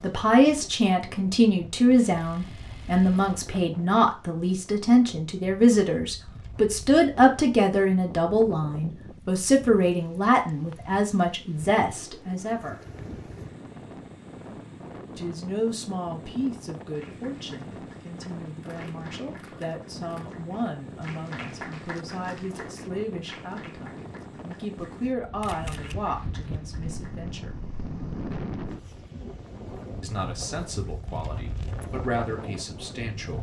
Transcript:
The pious chant continued to resound, and the monks paid not the least attention to their visitors, but stood up together in a double line, vociferating Latin with as much zest as ever. "'Tis no small piece of good fortune," continued the Grand Marshal, "that some one among us can put aside his slavish appetite and keep a clear eye on the watch against misadventure. It's not a sensible quality, but rather a substantial